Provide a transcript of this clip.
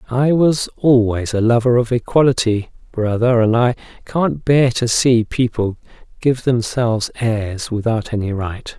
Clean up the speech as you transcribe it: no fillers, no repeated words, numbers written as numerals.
I was always a lover of equality, brother, and I can't bear to see people give themselves airs without any right.